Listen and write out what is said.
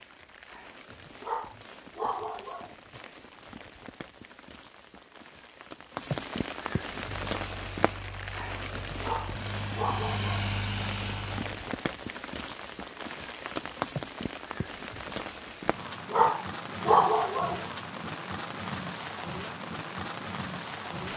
(no speech)